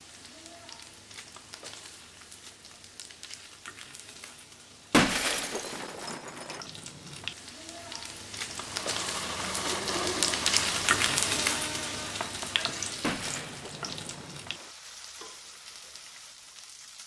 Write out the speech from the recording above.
(no speech)